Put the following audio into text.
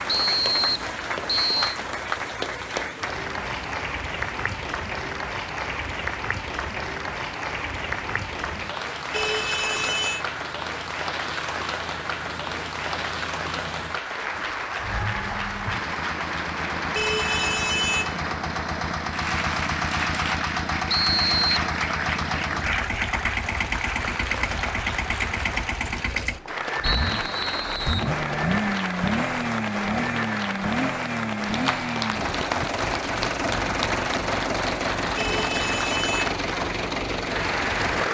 (no speech)